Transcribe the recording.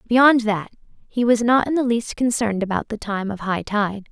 Beyond that, he was not in the least concerned about the time of high tide.